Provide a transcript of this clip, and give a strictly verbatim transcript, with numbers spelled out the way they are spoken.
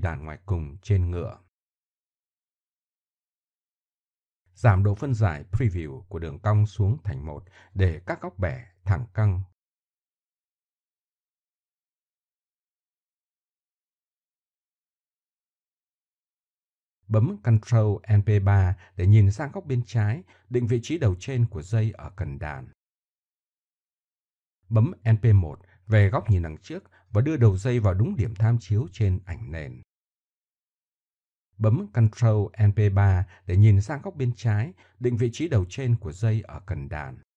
đạn ngoài cùng trên ngựa. Giảm độ phân giải preview của đường cong xuống thành một để các góc bẻ thẳng căng. Bấm Control N P ba để nhìn sang góc bên trái, định vị trí đầu trên của dây ở cần đàn. Bấm N P một về góc nhìn đằng trước và đưa đầu dây vào đúng điểm tham chiếu trên ảnh nền. Bấm Control N P ba để nhìn sang góc bên trái, định vị trí đầu trên của dây ở cần đàn.